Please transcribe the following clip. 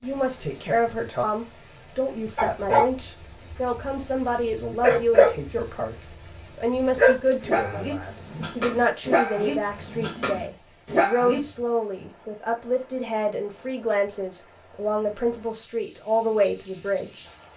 You must take care of her, Tom. Don't you fret, my wench. There'll come somebody as'll love you and take your part. And you must be good to her, my lad." He did not choose any back street today. He rode slowly, with uplifted head and free glances, along the principal street all the way to the bridge.